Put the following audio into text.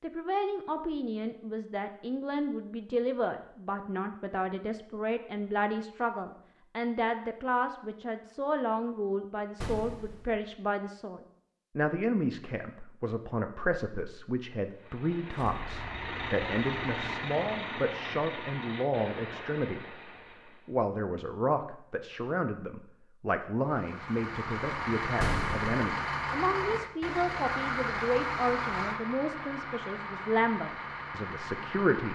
The prevailing opinion was that England would be delivered, but not without a desperate and bloody struggle, and that the class which had so long ruled by the sword would perish by the sword. Now the enemy's camp was upon a precipice which had 3 tops, that ended in a small but sharp and long extremity, while there was a rock that surrounded them, like lines made to prevent the attack of an enemy. Among these feeble copies of the great original, the most conspicuous was Lambert. Of the security